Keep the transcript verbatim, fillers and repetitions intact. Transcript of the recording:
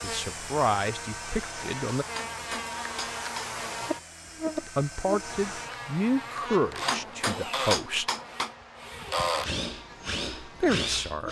surprise depicted on the imparted new courage to the host. Very sorry.